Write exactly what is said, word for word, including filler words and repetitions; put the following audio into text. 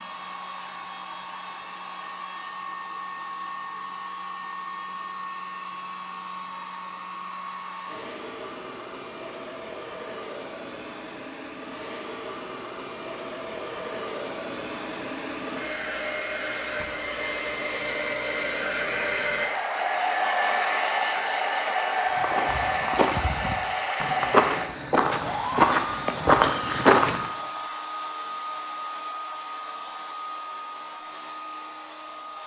(no speech)